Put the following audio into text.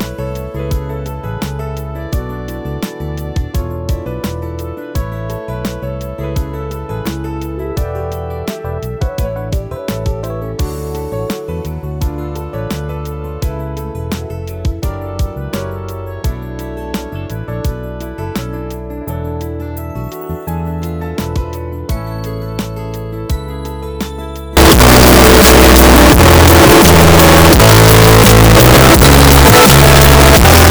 (no speech)